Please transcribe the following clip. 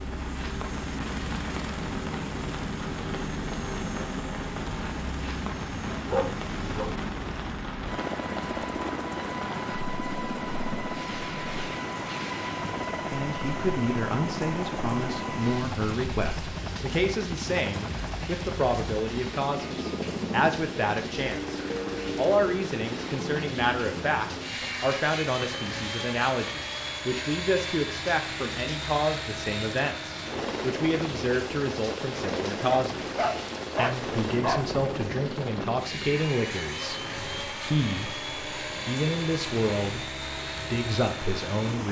Could neither unsay his promise nor her request. The case is the same with the probability of causes, as with that of chance. All our reasonings concerning matter of fact are founded on a species of analogy, which leads us to expect from any cause the same events, which we have observed to result from similar causes. And who gives himself to drinking intoxicating liquors, he, even in this world, digs up his own